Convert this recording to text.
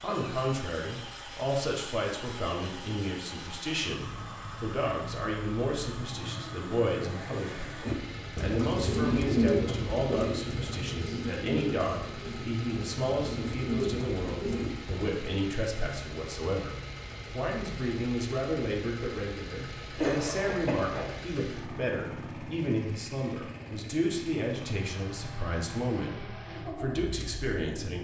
On the contrary, all such flights were founded in mere superstition, for dogs are even more superstitious than boys in color line. And the most firmly established of all dog superstitions is that any dog, be he the smallest and feeblest in the world, will whip any trespasser whatsoever. Whitey's breathing is rather labored but regular, and the sad remark, "He looked better, even in his slumber," was due to the agitation of a surprised moment, for Duke's experience had